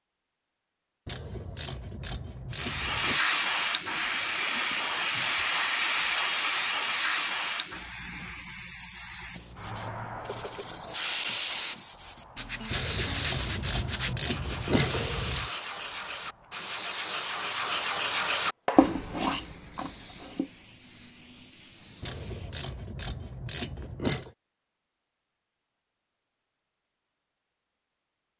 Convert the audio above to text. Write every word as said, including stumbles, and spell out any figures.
(no speech)